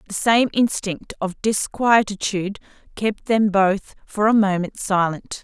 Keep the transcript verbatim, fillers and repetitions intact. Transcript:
The same instinct of disquietude kept them both for a moment silent.